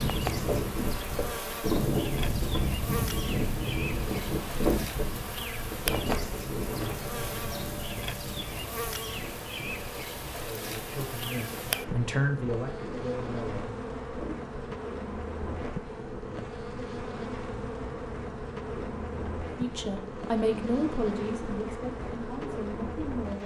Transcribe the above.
And turn the electric. Future. I make no apologies and expect an answer, nothing more.